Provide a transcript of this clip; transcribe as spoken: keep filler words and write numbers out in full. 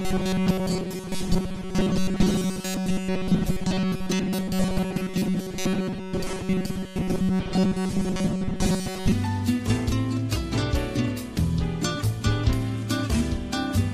(no speech)